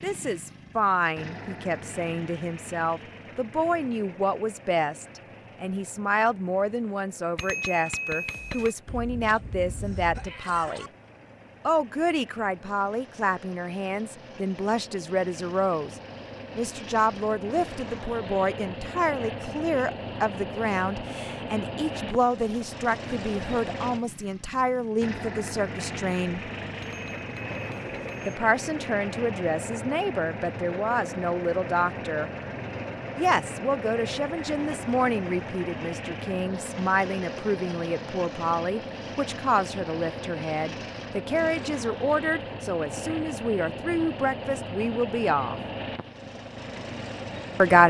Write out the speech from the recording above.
"This is fine," he kept saying to himself. The boy knew what was best, and he smiled more than once over at Jasper, who was pointing out this and that to Polly. "Oh, goody," cried Polly, clapping her hands, then blushed as red as a rose. Mr. Job-Lord lifted the poor boy entirely clear of the ground, and each blow that he struck could be heard almost the entire length of the circus train. The parson turned to address his neighbor, but there was no little doctor. "Yes, we'll go to Scheveningen this morning," repeated Mr. King, smiling approvingly at poor Polly, which caused her to lift her head. "The carriages are ordered, so as soon as we are through breakfast, we will be off." Forgot